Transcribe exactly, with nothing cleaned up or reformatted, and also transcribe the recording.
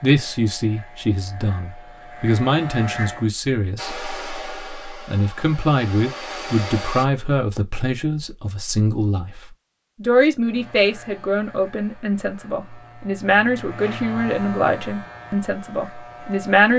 This, you see, she has done, because my intentions grew serious, and if complied with, would deprive her of the pleasures of a single life. Dory's moody face had grown open and sensible, and his manners were good-humoured and obliging, and sensible, and his manners